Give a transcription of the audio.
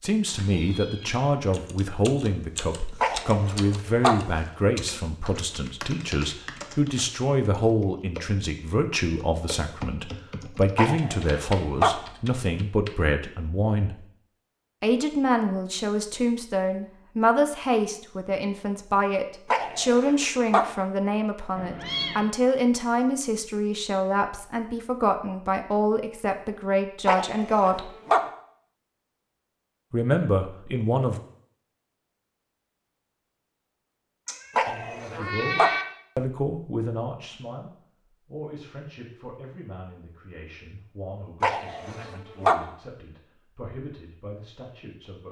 Seems to me that the charge of withholding the cup comes with very bad grace from Protestant teachers who destroy the whole intrinsic virtue of the sacrament by giving to their followers nothing but bread and wine. Aged men will show his tombstone, mothers haste with their infants by it, children shrink from the name upon it, until in time his history shall lapse and be forgotten by all except the great Judge and God. Remember, in one of with an arch smile, or is friendship for every man in the creation, one Augustus Vincent always accepted, prohibited by the statutes of